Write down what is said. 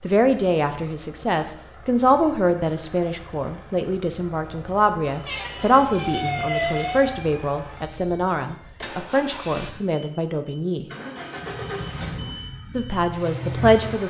The very day after his success, Gonzalo heard that a Spanish corps, lately disembarked in Calabria, had also beaten, on the 21st of April, at Seminara, a French corps commanded by d'Aubigny. Of Padua was the pledge for the